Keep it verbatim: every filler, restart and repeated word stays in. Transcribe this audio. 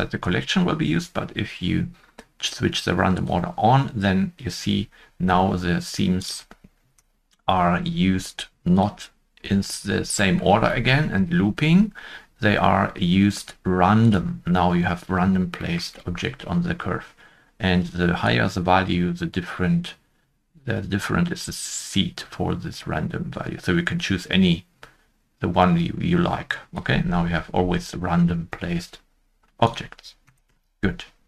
that the collection will be used, but if you switch the random order on, then you see now the themes are used not in the same order again and looping. They are used random. Now you have random placed object on the curve, and the higher the value, the different the different is the seed for this random value. So we can choose any the one you, you like. Okay, now we have always random placed objects. Good.